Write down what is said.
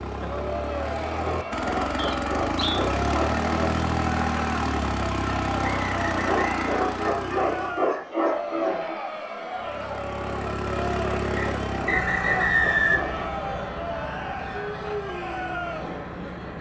(no speech)